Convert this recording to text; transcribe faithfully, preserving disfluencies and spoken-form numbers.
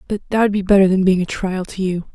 but that would be better than being a trial to you.